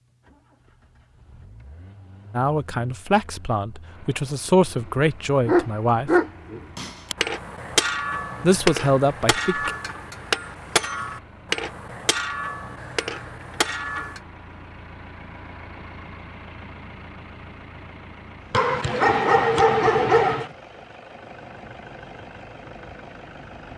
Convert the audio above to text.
Now a kind of flax plant, which was a source of great joy to my wife. This was held up by thick